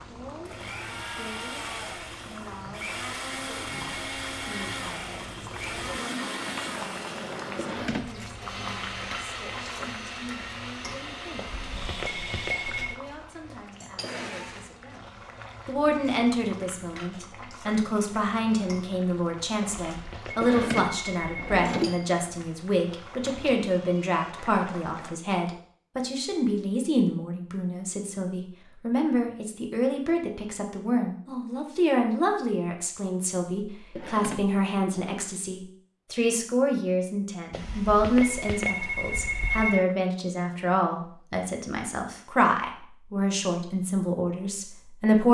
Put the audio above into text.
The warden entered at this moment, and close behind him came the Lord Chancellor, a little flushed and out of breath and adjusting his wig, which appeared to have been dragged partly off his head. "But you shouldn't be lazy in the morning, Bruno," said Sylvie. "Remember, it's the early bird that picks up the worm." "Oh, lovelier and lovelier!" exclaimed Sylvie, clasping her hands in ecstasy. 70 years and 10, baldness and spectacles have their advantages after all, I said to myself. "Cry," were her short and simple orders, and the poor